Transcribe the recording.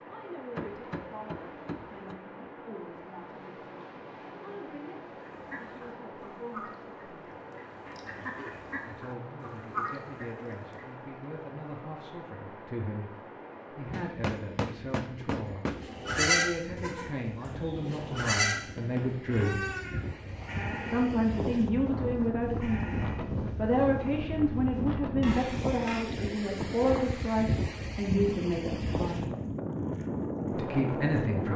Told Morgan that the deputy address would be worth another half-sovereign to him. He had evidently self-control, so when the attendants came I told them not to mind, and they withdrew. Sometimes it seemed you to him without a complaint, but there were occasions when it would have been better for the house if he had followed his stripes and used the maid as a guardian. To keep anything from